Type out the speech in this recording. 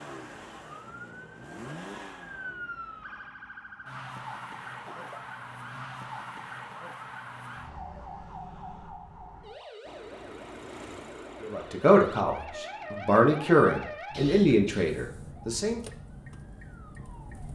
What to go to college? Barney Curran, an Indian trader. The same